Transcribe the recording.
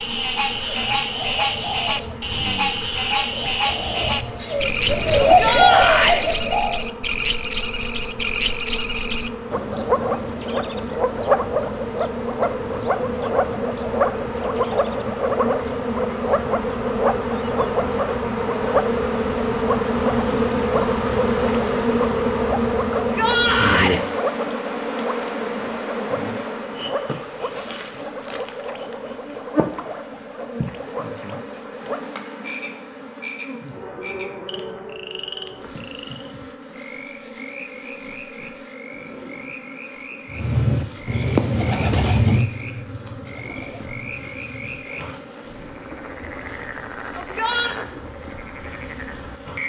(no speech)